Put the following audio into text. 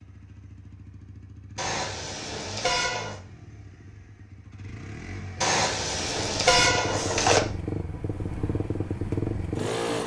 (no speech)